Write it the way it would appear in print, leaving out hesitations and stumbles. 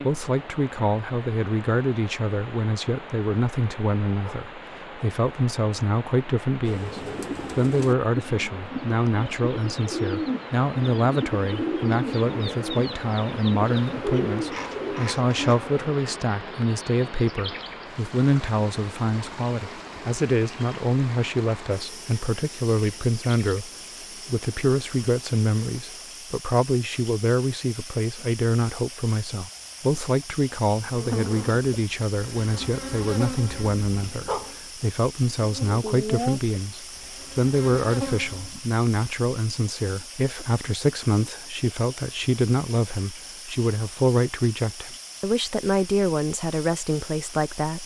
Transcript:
Both liked to recall how they had regarded each other when as yet they were nothing to one another. They felt themselves now quite different beings. Then they were artificial, now natural and sincere. Now in the lavatory, immaculate with its white tile and modern appointments, I saw a shelf literally stacked in this day of paper, with linen towels of the finest quality. As it is, not only has she left us, and particularly Prince Andrew, with the purest regrets and memories, but probably she will there receive a place I dare not hope for myself. Both liked to recall how they had regarded each other when as yet they were nothing to one another. They felt themselves now quite different beings. Then they were artificial, now natural and sincere. If, after 6 months, she felt that she did not love him, she would have full right to reject him. I wish that my dear ones had a resting place like that.